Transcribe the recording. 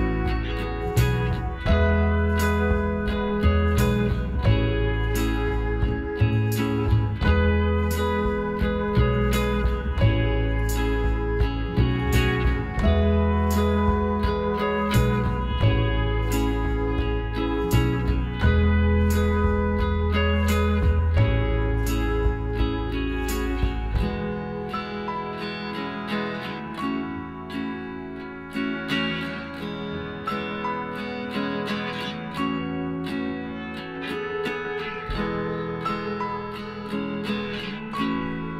(no speech)